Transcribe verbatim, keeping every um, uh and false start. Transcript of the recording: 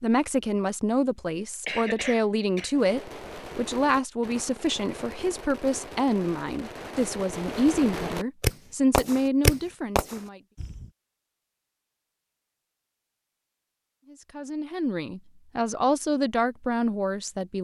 The Mexican must know the place, or the trail leading to it, which last will be sufficient for his purpose and mine. This was an easy matter, since it made no difference who might be. His cousin Henry, as also the dark brown horse that belonged